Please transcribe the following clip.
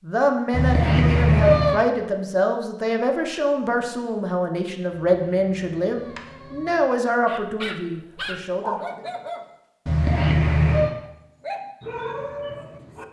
The men of Helium have prided themselves that they have ever shown Barsoom how a nation of red men should live. Now is our opportunity to show them.